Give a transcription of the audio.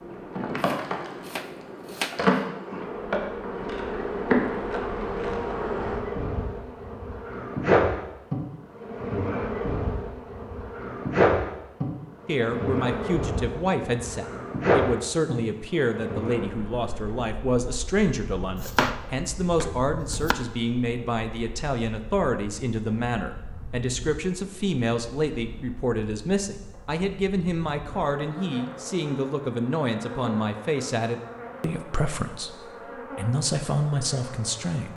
Here, where my fugitive wife had sat, it would certainly appear that the lady who lost her life was a stranger to London, hence the most ardent searches being made by the Italian authorities into the manor, and descriptions of females lately reported as missing. I had given him my card, and he, seeing the look of annoyance upon my face, added, "Of preference," and thus I found myself constrained